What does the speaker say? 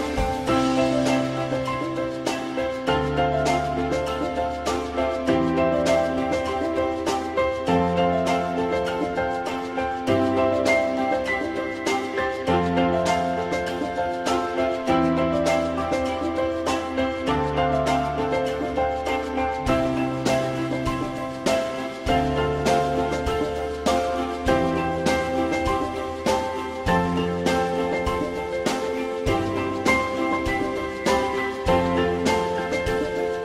(no speech)